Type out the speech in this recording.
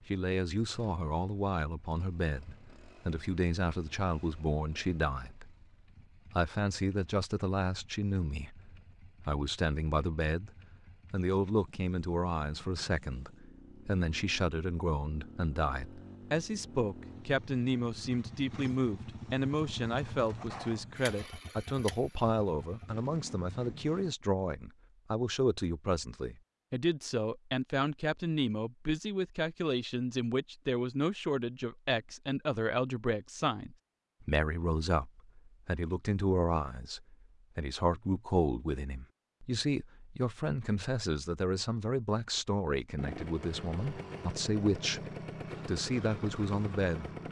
She lay as you saw her all the while upon her bed, and a few days after the child was born she died. I fancy that just at the last she knew me. I was standing by the bed, and the old look came into her eyes for a second, and then she shuddered and groaned and died." As he spoke, Captain Nemo seemed deeply moved. An emotion I felt was to his credit. I turned the whole pile over, and amongst them I found a curious drawing. I will show it to you presently. I did so, and found Captain Nemo busy with calculations in which there was no shortage of x and other algebraic signs. Mary rose up, and he looked into her eyes, and his heart grew cold within him. "You see, your friend confesses that there is some very black story connected with this woman, not say which. To see that which was on the bed,